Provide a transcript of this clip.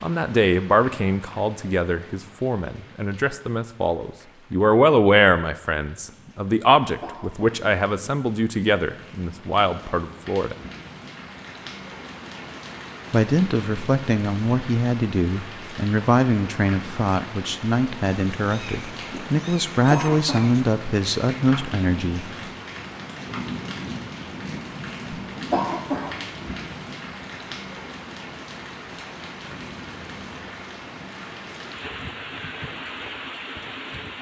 On that day Barbicane called together his 4 men, and addressed them as follows: "You are well aware, my friends, of the object with which I have assembled you together in this wild part of Florida." By dint of reflecting on what he had to do, and reviving the train of thought which night had interrupted, Nicholas gradually summoned up his utmost energy.